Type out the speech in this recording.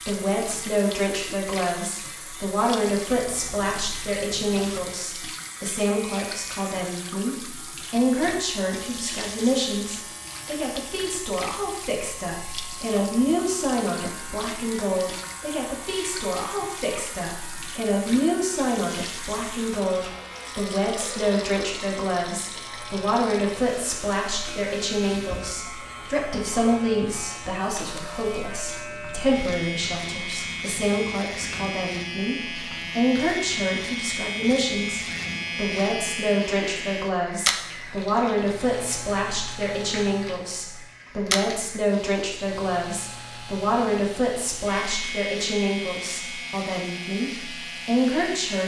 The wet snow drenched their gloves. The water underfoot splashed their itching ankles. The Sam Clarks called that evening, and Gert heard to describe the missions. They got the feed store all fixed up, and a new sign on it, black and gold. They got the feed store all fixed up, and a new sign on it, black and gold. The wet snow drenched their gloves. The water underfoot splashed their itching ankles. Stripped of summer leaves, the houses were hopeless. Temporary shelters, the Sam Clarks called that evening, and Gert heard to describe the missions. The wet snow drenched their gloves. The water underfoot splashed their itching ankles. The wet snow drenched their gloves. The water underfoot splashed their itching ankles all that evening, and Gert heard